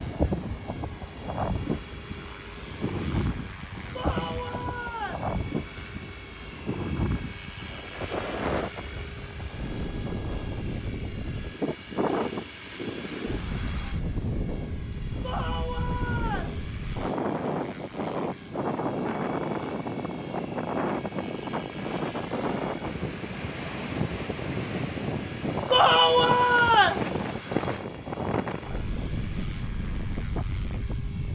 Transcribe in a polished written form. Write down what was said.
(no speech)